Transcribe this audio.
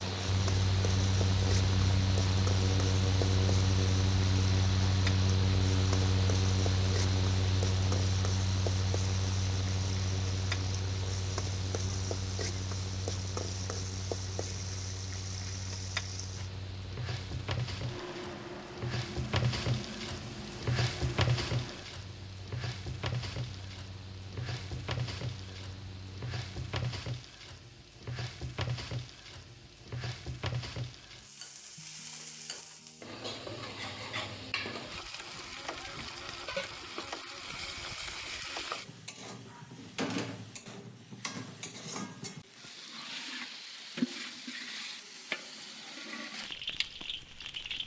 (no speech)